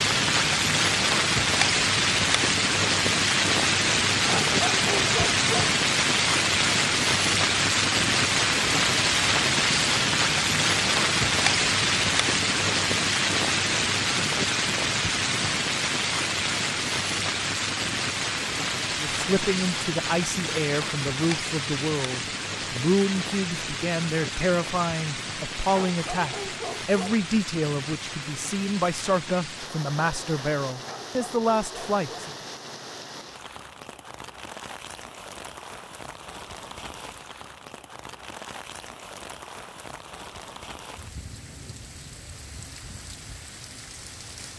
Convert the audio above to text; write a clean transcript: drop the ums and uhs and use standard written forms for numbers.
Slipping into the icy air from the roofs of the world, ruin cubes began their terrifying, appalling attack, every detail of which could be seen by Sarka from the master barrel. As the last flight.